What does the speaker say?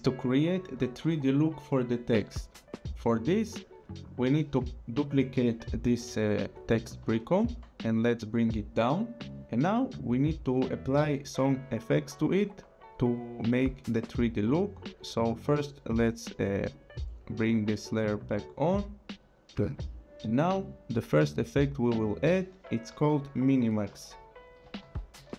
to create the 3D look for the text. For this, we need to duplicate this text precomp, and let's bring it down. And now we need to apply some effects to it to make the 3D look. So first, let's bring this layer back on. Good. And now the first effect we will add, it's called Minimax.